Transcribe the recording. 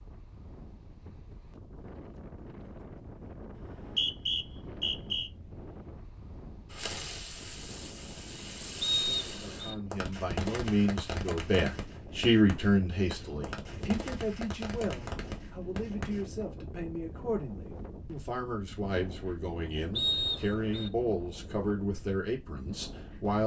Upon him by no means to go back. She returned hastily. If you think I teach you well, I will leave it to yourself to pay me accordingly. Farmers' wives were going in, carrying bowls covered with their aprons, while